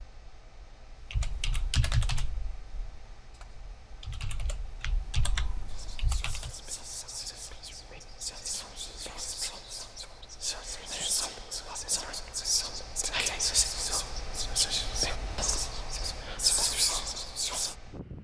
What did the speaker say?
(no speech)